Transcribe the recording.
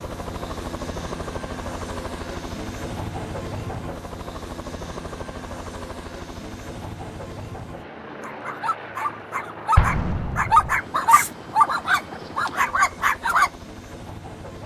(no speech)